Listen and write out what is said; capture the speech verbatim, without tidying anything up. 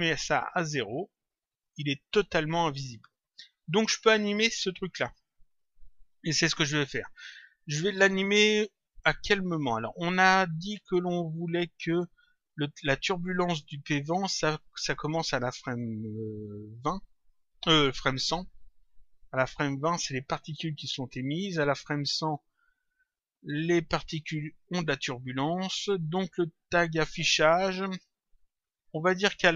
met ça à zéro, il est totalement invisible. Donc je peux animer ce truc-là. Et c'est ce que je vais faire. Je vais l'animer à quel moment? Alors on a dit que l'on voulait que le, la turbulence du P-vent, ça, ça commence à la frame vingt, euh, frame cent. À la frame vingt, c'est les particules qui sont émises. À la frame cent, les particules ont de la turbulence. Donc le tag affichage, on va dire qu'à